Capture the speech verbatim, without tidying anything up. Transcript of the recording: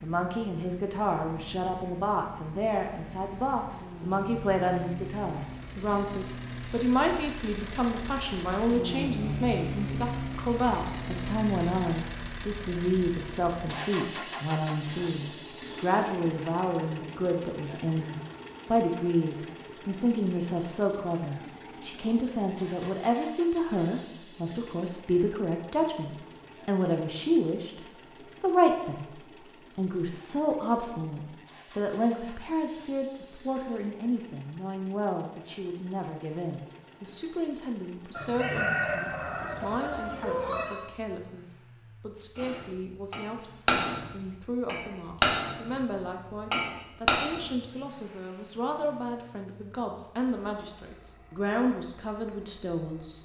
The monkey and his guitar were shut up in the box, and there, inside the box, the monkey played on his guitar. Granted, but he might easily become the fashion by only changing his name into that of Colbert. As time went on, this disease of self-conceit went on too, gradually devouring the good that was in her. By degrees, from thinking herself so clever, she came to fancy that whatever seemed to her must of course be the correct judgment, and whatever she wished, the right thing, and grew so obstinate that at length her parents feared to thwart her in anything, knowing well that she would never give in. The superintendent preserved on his face smile and characters of carelessness, but scarcely was he out of sight when he threw off the mask. Remember, likewise, that the ancient philosopher was rather a bad friend of the gods and the magistrates. The ground was covered with stones.